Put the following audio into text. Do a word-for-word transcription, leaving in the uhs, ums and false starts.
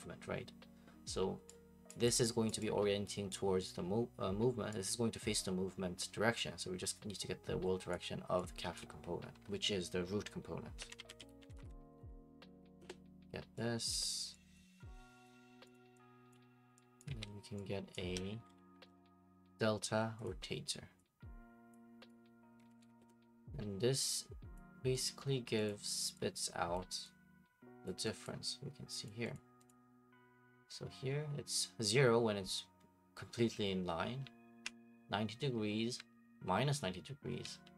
movement, right? So this is going to be orienting towards the move uh, movement. This is going to face the movement direction. So we just need to get the world direction of the capital component, which is the root component. Get this. And then we can get a delta rotator. And this basically gives, spits out the difference we can see here. So here it's zero when it's completely in line, ninety degrees, minus ninety degrees,